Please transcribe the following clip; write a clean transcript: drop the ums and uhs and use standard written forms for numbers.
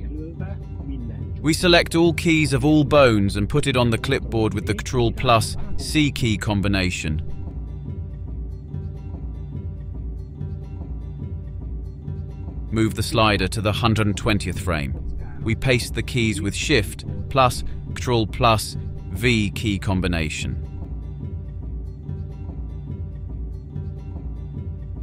We select all keys of all bones and put it on the clipboard with the Ctrl+ C key combination. Move the slider to the 120th frame. We paste the keys with Shift plus Ctrl+ V key combination.